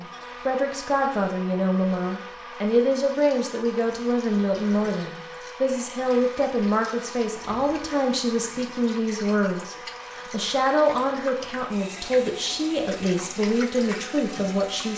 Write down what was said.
Frederick's godfather, you know, mamma, and it is arranged that we go to live in Milton Northern." Mrs. Hill looked up in Margaret's face all the time she was speaking these words. The shadow on her countenance told that she at least believed in the truth of what she